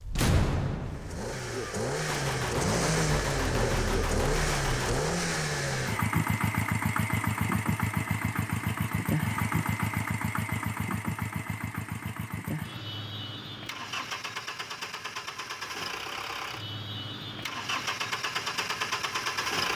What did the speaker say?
(no speech)